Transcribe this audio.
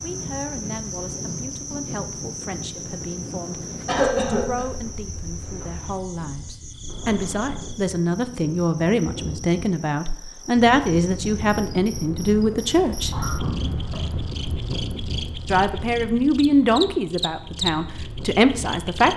Between her and Nan Wallace, a beautiful and helpful friendship had been formed, which was to grow and deepen through their whole lives. And besides, there's another thing you're very much mistaken about, and that is that you haven't anything to do with the church. Drive a pair of Nubian donkeys about the town to emphasize the fact